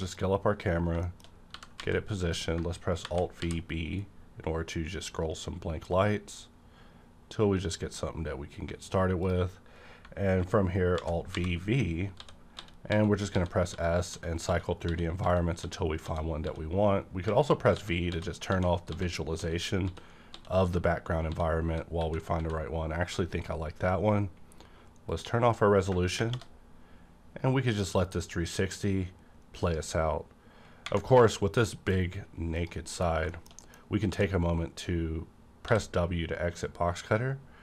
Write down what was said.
Just scale up our camera, get it positioned. Let's press Alt-V-B in order to just scroll some blank lights till we just get something that we can get started with. And from here, Alt-V-V, and we're just going to press S and cycle through the environments until we find one that we want. We could also press V to just turn off the visualization of the background environment while we find the right one. I actually think I like that one. Let's turn off our resolution, and we could just let this 360 play us out. Of course, with this big naked side, we can take a moment to press W to exit Box Cutter.